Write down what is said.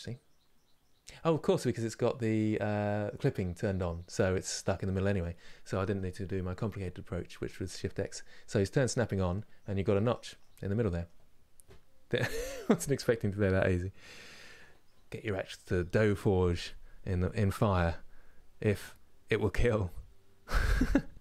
See? Oh, of course, because it's got the clipping turned on, so it's stuck in the middle anyway. So I didn't need to do my complicated approach, which was Shift X. So it's turned snapping on, and you've got a notch in the middle there. I wasn't expecting to be that easy. Get your axe to dough forge in fire, if it will kill.